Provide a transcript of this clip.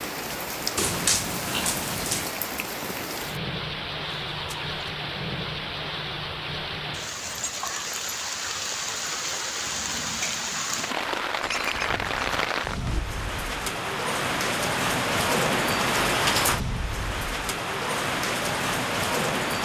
(no speech)